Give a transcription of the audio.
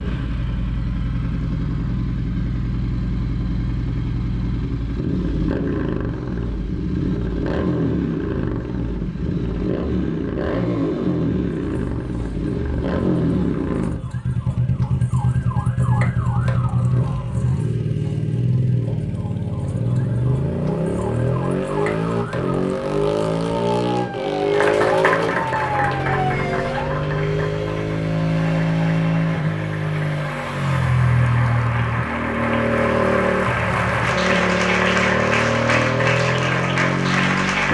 (no speech)